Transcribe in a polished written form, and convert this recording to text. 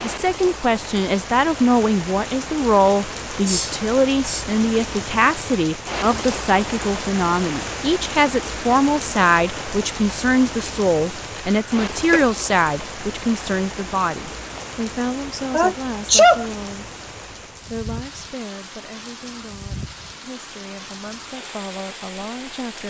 The second question is that of knowing what is the role, the utility, and the efficacy of the psychical phenomena. Each has its formal side, which concerns the soul, and its material side, which concerns the body. They found themselves at last left alone, their lives spared, but everything gone. History of the months that followed, a long chapter